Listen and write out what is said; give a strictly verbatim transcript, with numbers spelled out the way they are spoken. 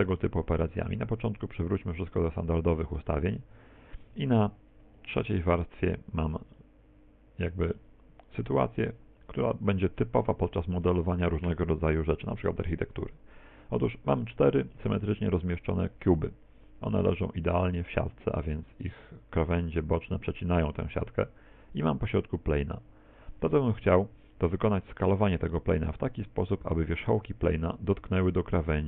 tego typu operacjami. Na początku przywróćmy wszystko do standardowych ustawień i na trzeciej warstwie mam jakby sytuację, która będzie typowa podczas modelowania różnego rodzaju rzeczy, na przykład architektury. Otóż mam cztery symetrycznie rozmieszczone kuby. One leżą idealnie w siatce, a więc ich krawędzie boczne przecinają tę siatkę i mam pośrodku plane'a. To, co bym chciał, to wykonać skalowanie tego plane'a w taki sposób, aby wierzchołki plane'a dotknęły do krawędzi